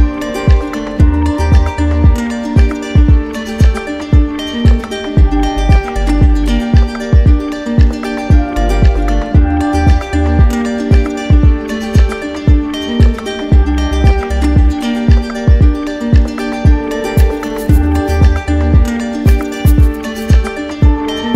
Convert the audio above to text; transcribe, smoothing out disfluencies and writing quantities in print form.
(no speech)